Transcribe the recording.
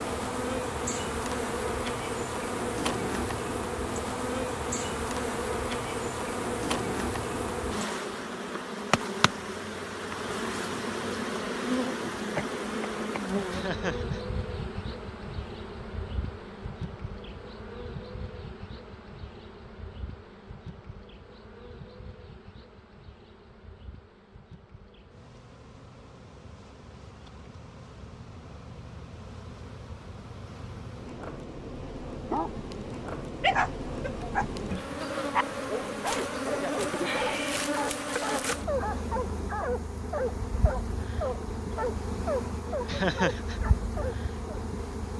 (no speech)